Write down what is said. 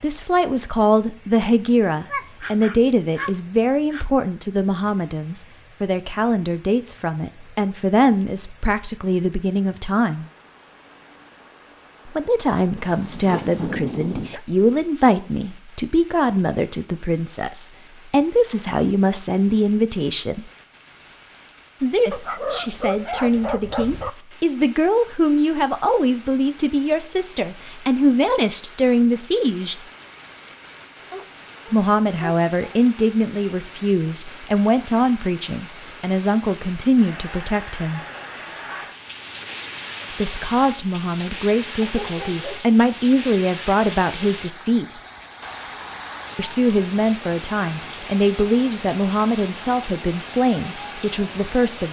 This flight was called the Hegira, and the date of it is very important to the Mohammedans, for their calendar dates from it, and for them is practically the beginning of time. When the time comes to have them christened, you will invite me to be godmother to the princess, and this is how you must send the invitation. This, she said, turning to the king, is the girl whom you have always believed to be your sister, and who vanished during the siege. Muhammad, however, indignantly refused and went on preaching, and his uncle continued to protect him. This caused Muhammad great difficulty and might easily have brought about his defeat. He pursued his men for a time, and they believed that Muhammad himself had been slain, which was the first of